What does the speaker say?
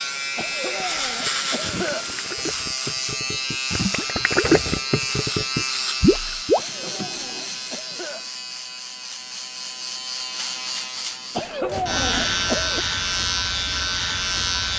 (no speech)